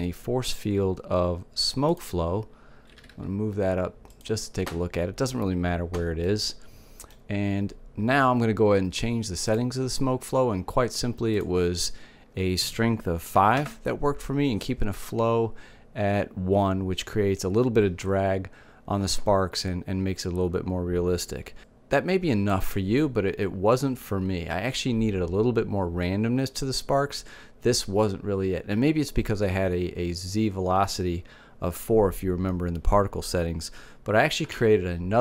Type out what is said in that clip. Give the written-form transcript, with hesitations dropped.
a force field of smoke flow. I'm going to move that up just to take a look at it. It doesn't really matter where it is. And now I'm going to go ahead and change the settings of the smoke flow, and quite simply it was a strength of 5 that worked for me, and keeping a flow at 1, which creates a little bit of drag on the sparks and makes it a little bit more realistic. That may be enough for you, but it wasn't for me. I actually needed a little bit more randomness to the sparks. This wasn't really it. And maybe it's because I had a Z velocity of 4, if you remember, in the particle settings. But I actually created another